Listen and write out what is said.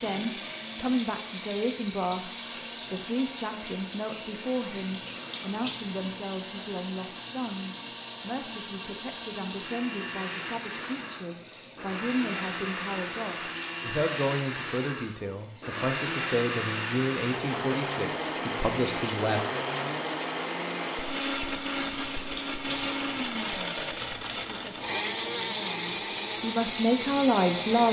Then, coming back from Gariazinbrach, the 3 champions knelt before him, announcing themselves his long-lost sons, mercifully protected and befriended by the savage creatures by whom they had been carried off. Without going into further detail, suffice it to say that in June 1846 he published his last We must make our lives last.